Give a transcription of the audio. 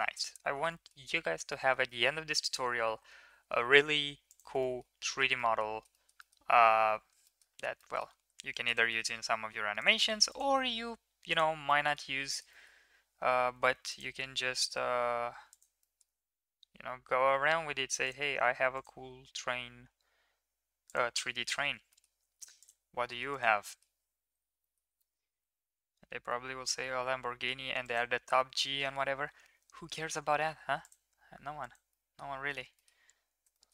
nice. I want you guys to have at the end of this tutorial a really cool 3D model that, well, you can either use in some of your animations, or you know, might not use, but you can just you know, go around with it, say, hey, I have a cool train, 3D train. What do you have? They probably will say a Lamborghini and they are the top G and whatever. Who cares about that, huh? No one really.